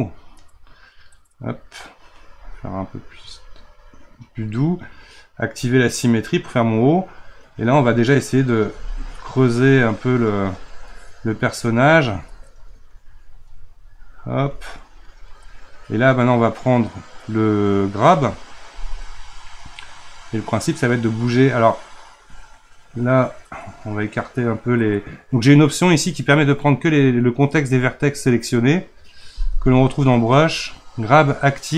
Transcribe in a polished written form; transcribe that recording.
Hop, faire un peu plus doux. Activer la symétrie pour faire mon haut. Et là, on va déjà essayer de creuser un peu le personnage. Hop. Et là, maintenant, on va prendre le grab. Et le principe, ça va être de bouger. Alors, là, on va écarter un peu les... Donc, j'ai une option ici qui permet de prendre que le contexte des vertex sélectionnés, que l'on retrouve dans Brush. Grab active.